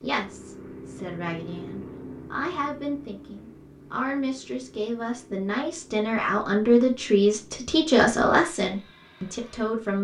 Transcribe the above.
"Yes," said Raggedy Ann, "I have been thinking. Our mistress gave us the nice dinner out under the trees to teach us a lesson, and tiptoed from